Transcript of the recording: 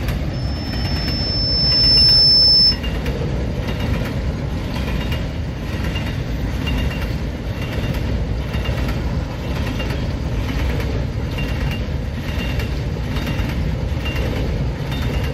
(no speech)